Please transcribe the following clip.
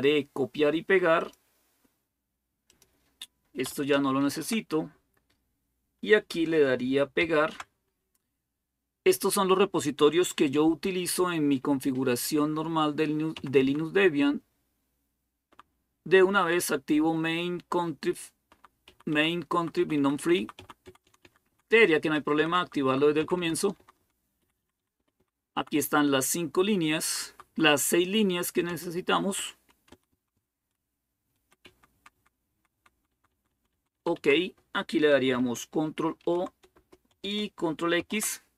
de copiar y pegar. Esto ya no lo necesito. Y aquí le daría pegar. Estos son los repositorios que yo utilizo en mi configuración normal de Linux Debian. De una vez activo main contrib y non-free. Te diría que no hay problema activarlo desde el comienzo. Aquí están las 5 líneas, las 6 líneas que necesitamos. Ok, aquí le daríamos control O y control X